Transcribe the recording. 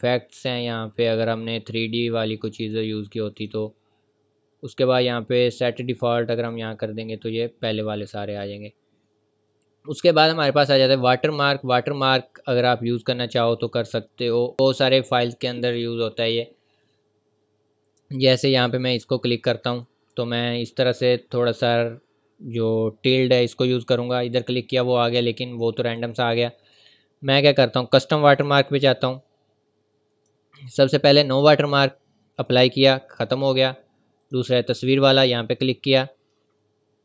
Facts हैं यहाँ पे, अगर हमने 3D वाली कुछ चीज़ें यूज़ की होती तो। उसके बाद यहाँ पे सेट डिफ़ॉल्ट अगर हम यहाँ कर देंगे तो ये पहले वाले सारे आ जाएंगे। उसके बाद हमारे पास आ जाता है वाटरमार्क। वाटरमार्क अगर आप यूज़ करना चाहो तो कर सकते हो, बहुत सारे फाइल्स के अंदर यूज़ होता है ये। जैसे यहाँ पे मैं इसको क्लिक करता हूँ तो मैं इस तरह से थोड़ा सा जो टिल्ड है इसको यूज़ करूँगा। इधर क्लिक किया वो आ गया, लेकिन वो तो रैंडम सा आ गया। मैं क्या करता हूँ, कस्टम वाटरमार्क पे जाता हूँ। सबसे पहले नो वाटरमार्क अप्लाई किया, ख़त्म हो गया। दूसरा है तस्वीर वाला, यहाँ पे क्लिक किया,